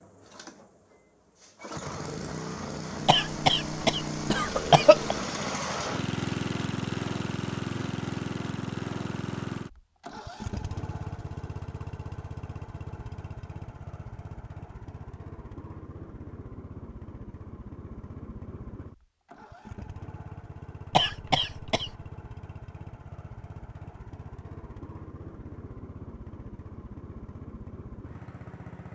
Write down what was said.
(no speech)